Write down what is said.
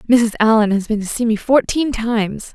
Mrs. Allen has been to see me 14 times.